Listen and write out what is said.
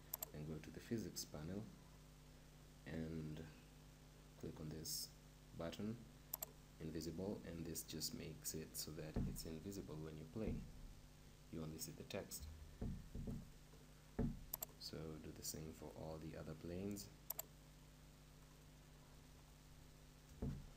and go to the physics panel and click on this button, invisible, and this just makes it so that it's invisible when you play. You only see the text. So do the same for all the other planes.